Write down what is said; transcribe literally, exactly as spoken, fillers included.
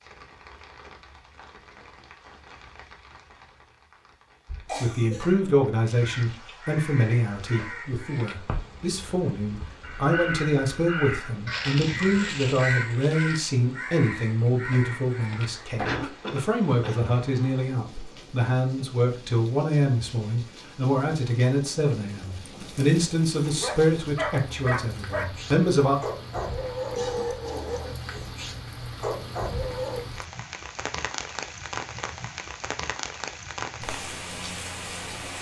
With the improved organisation and familiarity with the work, this forenoon I went to the iceberg with them and agreed that I had rarely seen anything more beautiful than this cave. The framework of the hut is nearly up. The hands worked till one a m this morning and were at it again at seven a m, an instance of the spirit which actuates everyone. Members of our